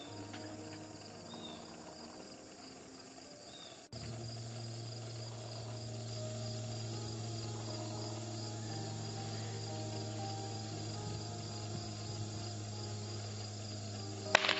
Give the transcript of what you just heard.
(no speech)